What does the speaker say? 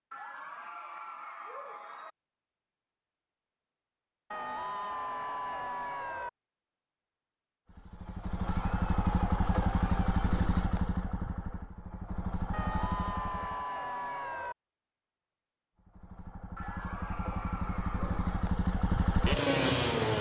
(no speech)